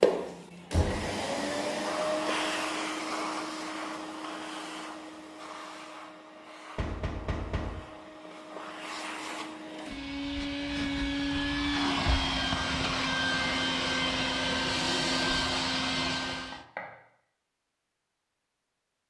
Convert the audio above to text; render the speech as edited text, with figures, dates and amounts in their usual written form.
(no speech)